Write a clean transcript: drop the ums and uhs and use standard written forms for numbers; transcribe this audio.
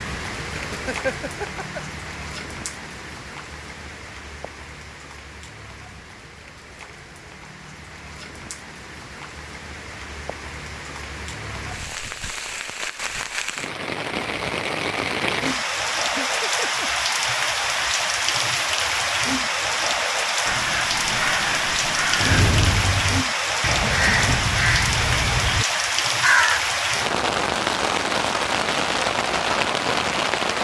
(no speech)